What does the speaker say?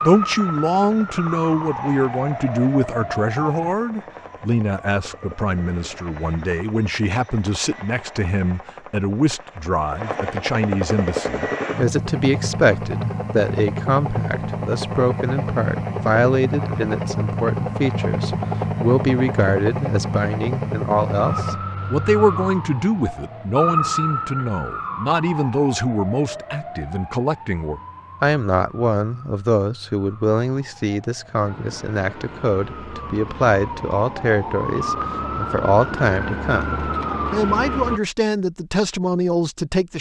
"Don't you long to know what we are going to do with our treasure hoard?" Lena asked the Prime Minister one day when she happened to sit next to him at a whist drive at the Chinese embassy. Is it to be expected that a compact thus broken in part, violated in its important features, will be regarded as binding in all else? What they were going to do with it, no one seemed to know, not even those who were most active in collecting work. I am not one of those who would willingly see this Congress enact a code to be applied to all territories and for all time to come. Am I to understand that the testimonials to take the